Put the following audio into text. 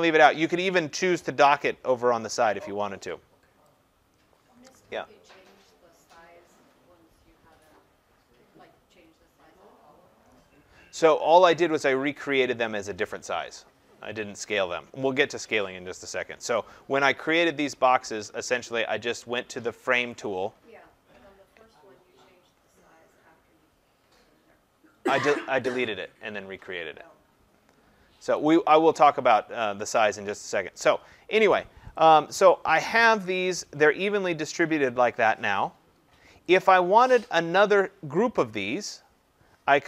leave it out. You could even choose to dock it over on the side if you wanted to. Yeah. So all I did was I recreated them as a different size. I didn't scale them. We'll get to scaling in just a second. So when I created these boxes, essentially I just went to the frame tool. Yeah, and on the first one you changed the size after you I deleted it and then recreated it. So I will talk about the size in just a second. So anyway, so I have these. They're evenly distributed like that now. If I wanted another group of these, I